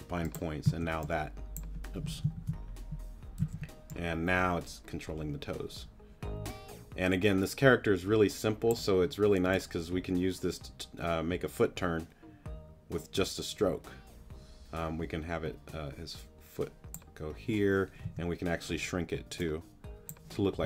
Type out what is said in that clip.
find points, and now that, oops. And now it's controlling the toes. And again, this character is really simple, so it's really nice because we can use this to make a foot turn with just a stroke. We can have it, his foot go here, and we can actually shrink it to look like